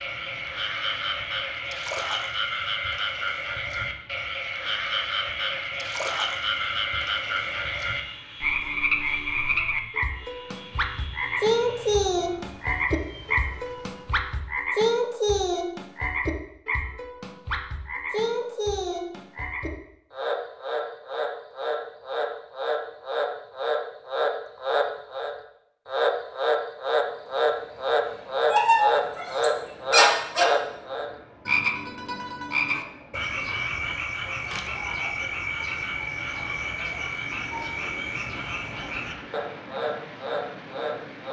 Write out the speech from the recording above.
(no speech)